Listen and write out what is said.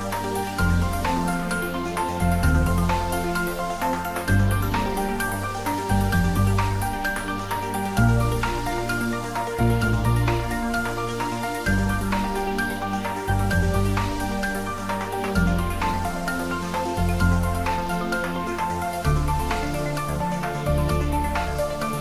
(no speech)